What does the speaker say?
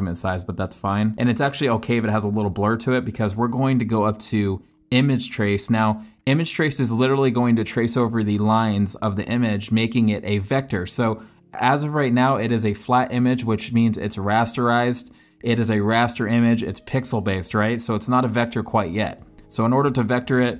size, but that's fine. And it's actually okay if it has a little blur to it because we're going to go up to image trace. Now, image trace is literally going to trace over the lines of the image, making it a vector. So as of right now, it is a flat image, which means it's rasterized. It is a raster image. It's pixel based, right? So it's not a vector quite yet. So in order to vector it,